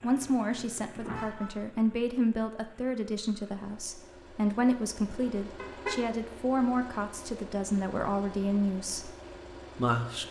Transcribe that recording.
Once more she sent for the carpenter and bade him build a third addition to the house, and when it was completed, she added 4 more cots to the dozen that were already in use. Mas